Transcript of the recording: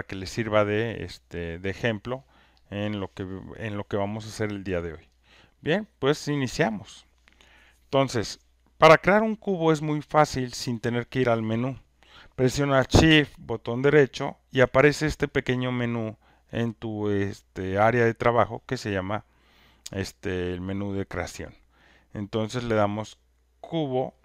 que les sirva de ejemplo en lo que vamos a hacer el día de hoy. Bien, pues iniciamos. Entonces, para crear un cubo es muy fácil sin tener que ir al menú. Presiona Shift, botón derecho y aparece este pequeño menú en tu área de trabajo que se llama el menú de creación. Entonces le damos cubo